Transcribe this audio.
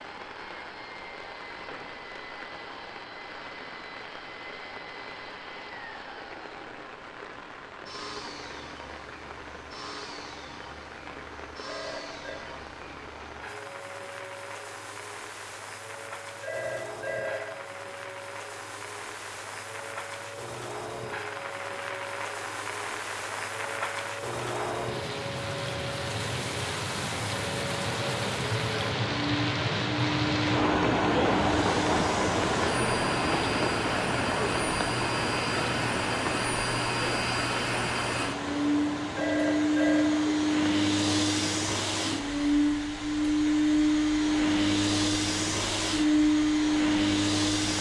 (no speech)